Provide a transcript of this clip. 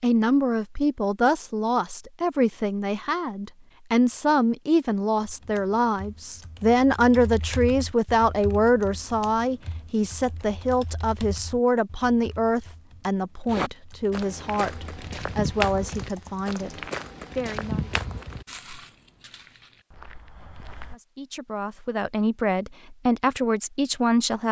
A number of people thus lost everything they had, and some even lost their lives. Then under the trees, without a word or sigh, he set the hilt of his sword upon the earth and the point to his heart, as well as he could find it. Very naughty. Must eat your broth without any bread, and afterwards each one shall have